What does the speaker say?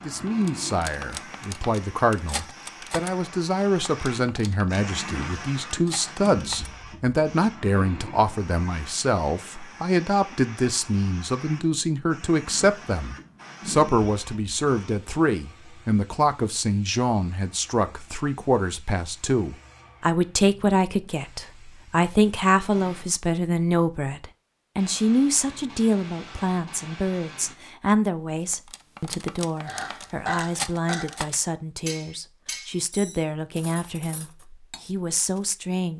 "This means, sire," replied the cardinal, "that I was desirous of presenting Her Majesty with these 2 studs, and that not daring to offer them myself, I adopted this means of inducing her to accept them." Supper was to be served at 3, and the clock of St. Jean had struck 2:75. "I would take what I could get. I think half a loaf is better than no bread." And she knew such a deal about plants and birds and their ways. To the door, her eyes blinded by sudden tears. She stood there looking after him. He was so strange.